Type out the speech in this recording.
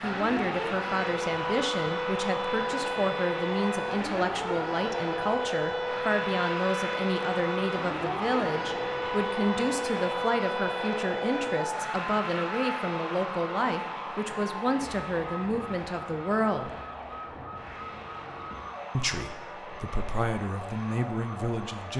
He wondered if her father's ambition, which had purchased for her the means of intellectual light and culture, far beyond those of any other native of the village, would conduce to the flight of her future interests above and away from the local life, which was once to her the movement of the world. The proprietor of the neighboring village of